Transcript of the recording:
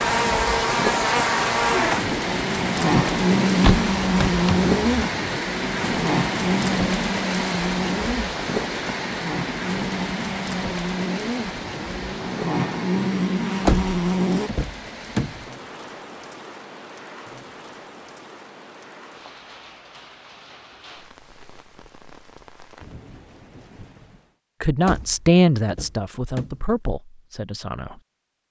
Could not stand that stuff without the purple, said Asano.